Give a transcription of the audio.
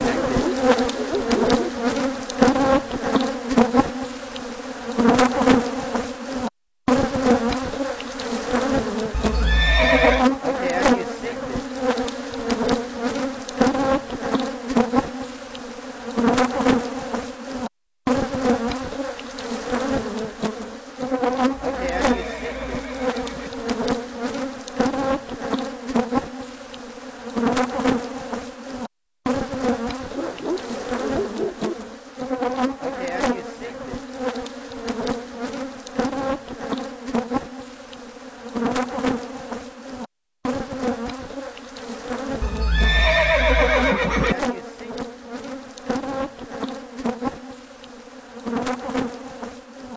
(no speech)